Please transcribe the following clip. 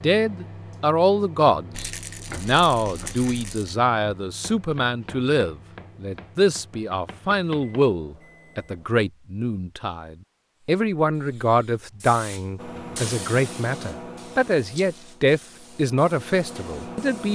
Dead are all the gods. Now do we desire the Superman to live. Let this be our final will at the great noontide. Everyone regardeth dying as a great matter, but as yet death is not a festival. Let it be